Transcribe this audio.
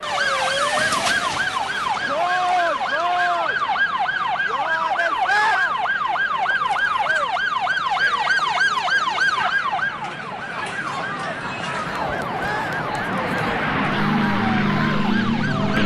(no speech)